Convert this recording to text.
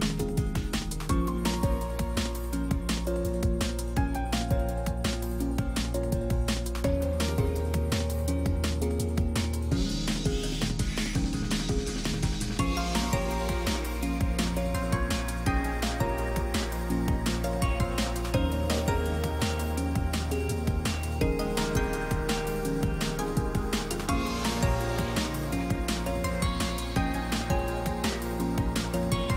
(no speech)